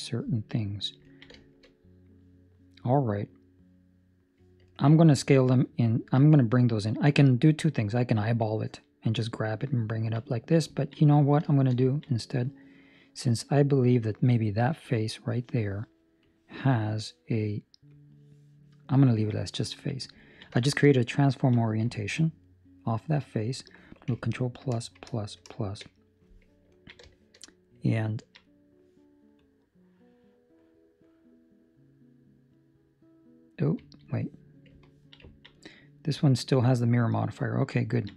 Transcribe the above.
certain things. All right. I'm going to scale them in. I'm going to bring those in. I can do two things. I can eyeball it and just grab it and bring it up like this. But you know what I'm going to do instead? Since I believe that maybe that face right there has a... I'm going to leave it as just face. I just created a transform orientation off that face. We'll Control plus plus plus. And oh, wait. This one still has the mirror modifier. Okay, good.